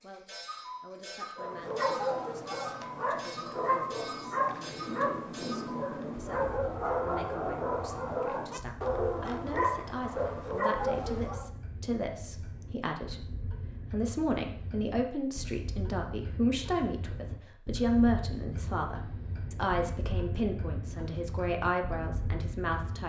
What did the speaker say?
Well, I would just start romanticizing justice and traditional ideals. So I said the make-A-Wish was going to stand. I have never set eyes on him from that day to this, he added. And this morning, in the open street in Derby, whom should I meet with but young Merton and his father? His eyes became pinpoints under his grey eyebrows, and his mouth tightened.